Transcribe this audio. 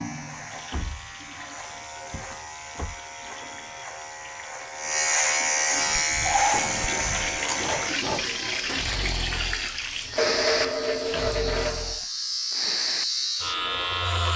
(no speech)